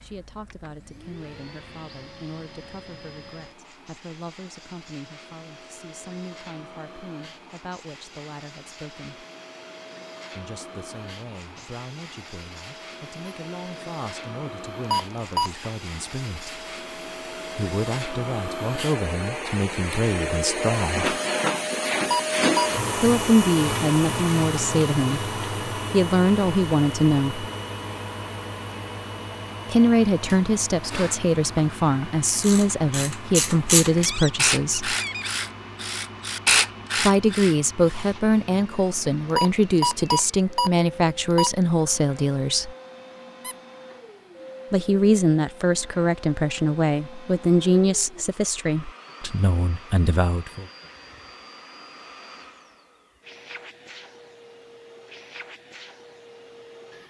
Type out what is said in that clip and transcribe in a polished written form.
She had talked about it to Kinraid and her father in order to cover her regret at her lovers accompanying her father to see some new kind of harpoon about which the latter had spoken. In just the same way, Brown Edgeboy had to make a long fast in order to win the love of his guardian spirit, who would after that watch over him to make him brave and strong. Philip indeed had nothing more to say to him. He had learned all he wanted to know. Kinraid had turned his steps towards Haytersbank Farm as soon as ever he had completed his purchases. By degrees, both Hepburn and Coulson were introduced to distinct manufacturers and wholesale dealers. But he reasoned that first correct impression away with ingenious sophistry. Known and devoured for.